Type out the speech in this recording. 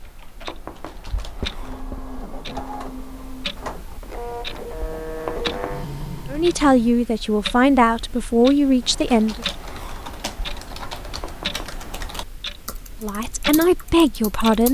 Only tell you that you will find out before you reach the end. Light, and I beg your pardon.